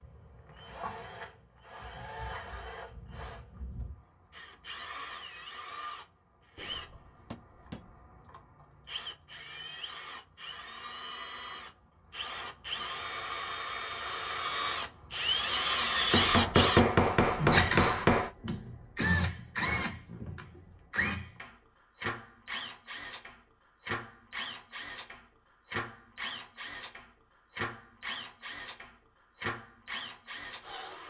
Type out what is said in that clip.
(no speech)